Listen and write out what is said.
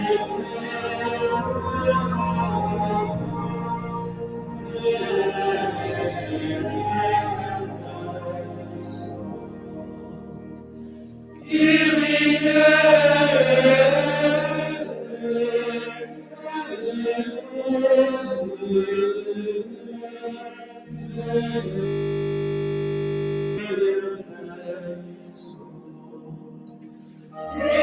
(no speech)